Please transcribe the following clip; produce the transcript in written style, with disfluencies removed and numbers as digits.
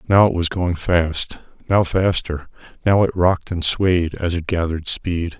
Now it was going fast, now faster. Now it rocked and swayed as it gathered speed.